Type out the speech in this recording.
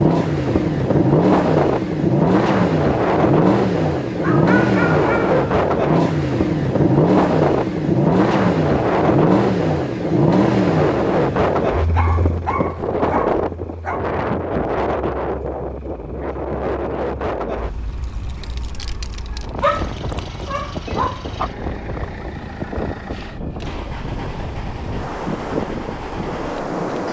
(no speech)